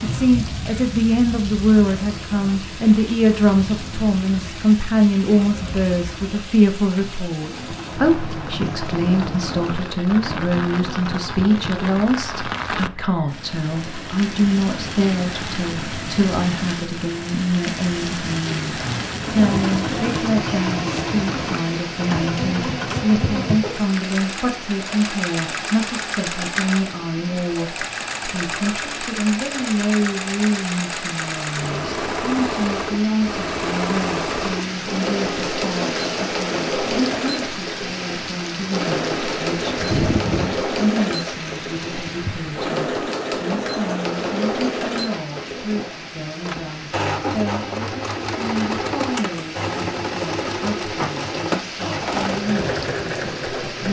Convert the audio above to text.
It seemed as if the end of the world had come, and the eardrums of Tom and his companion almost burst with a fearful report. "Oh!" she exclaimed in startled tones, roused into speech at last. "I can't tell. I do not dare to tell till I have it again in your own hands. Now, take my hands to the side of the mountain, slipping and tumbling, but taking care not to step up any iron wall. We contracted and very low rooms to our eyes, pointing at the light of the world, and gave the stars of the world, and counted the world around the world, which on the other side with the heavy curtain. This time, the little and large group very round, so the far away